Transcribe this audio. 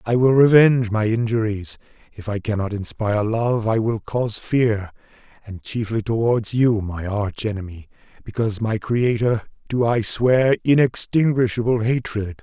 I will revenge my injuries. If I cannot inspire love, I will cause fear, and chiefly towards you, my arch-enemy, because, my Creator, do I swear inextinguishable hatred.